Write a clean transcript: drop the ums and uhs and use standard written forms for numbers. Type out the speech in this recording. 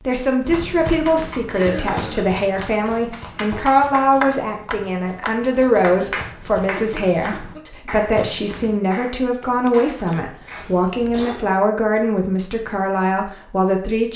There's some disreputable secret attached to the Hare family, and Carlyle was acting in it under the rose for Mrs. Hare, but that she seemed never to have gone away from it, walking in the flower garden with Mr. Carlyle while the three